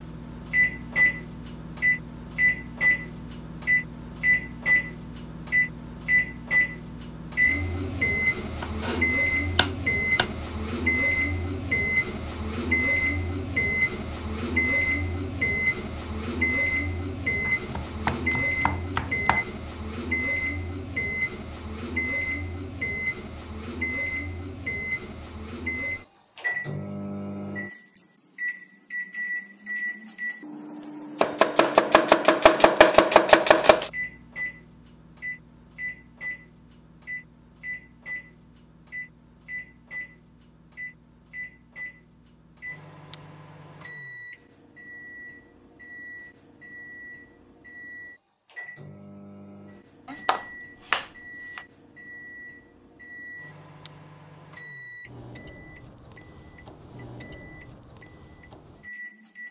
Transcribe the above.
(no speech)